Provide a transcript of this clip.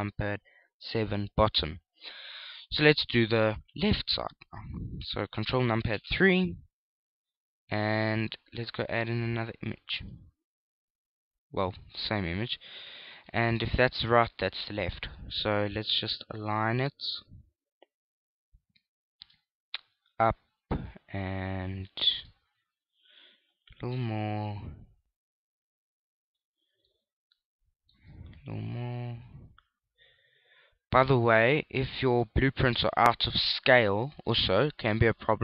numpad 7 bottom. So let's do the left side now. So control numpad 3, and let's go add in another image. Well, same image. And if that's right, that's the left. So let's just align it up and a little more. By the way, if your blueprints are out of scale, also can be a problem.